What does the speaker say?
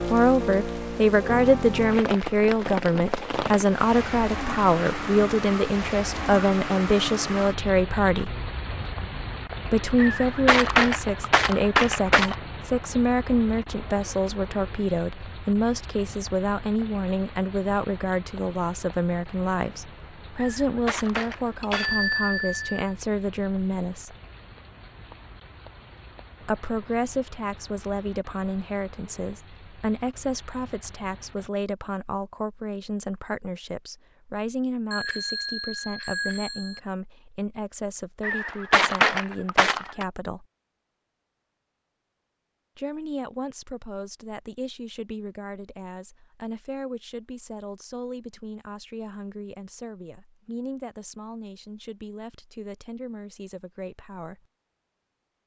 Moreover, they regarded the German imperial government as an autocratic power wielded in the interest of an ambitious military party. Between February 26th and April 2nd, 6 American merchant vessels were torpedoed, in most cases without any warning and without regard to the loss of American lives. President Wilson therefore called upon Congress to answer the German menace. A progressive tax was levied upon inheritances. An excess profits tax was laid upon all corporations and partnerships, rising in amount to 60% of the net income in excess of 33% on the invested capital. Germany at once proposed that the issue should be regarded as an affair which should be settled solely between Austria-Hungary and Serbia, meaning that the small nation should be left to the tender mercies of a great power.